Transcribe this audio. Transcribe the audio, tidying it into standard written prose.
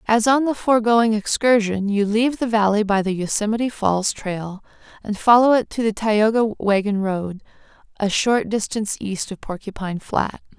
As on the foregoing excursion, you leave the valley by the Yosemite Falls Trail and follow it to the Tioga Wagon Road, a short distance east of Porcupine Flat.